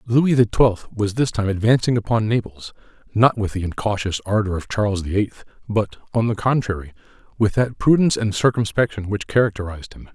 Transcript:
Louis XII was this time advancing upon Naples, not with the incautious ardor of Charles VIII, but, on the contrary, with that prudence and circumspection which characterized him.